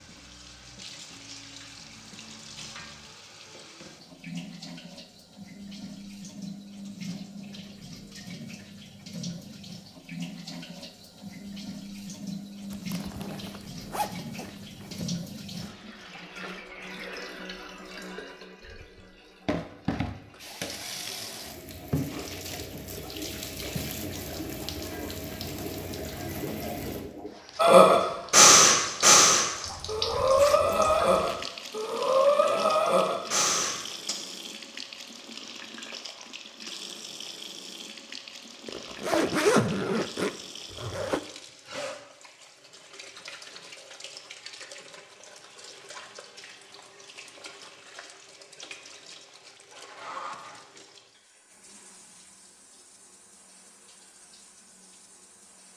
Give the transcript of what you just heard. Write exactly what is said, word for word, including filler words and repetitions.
(no speech)